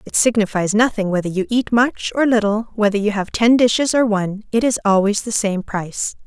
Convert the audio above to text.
It signifies nothing whether you eat much or little, whether you have 10 dishes or 1, it is always the same price.